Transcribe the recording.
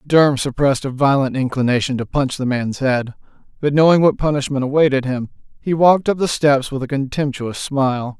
Durham suppressed a violent inclination to punch the man's head, but knowing what punishment awaited him, he walked up the steps with a contemptuous smile.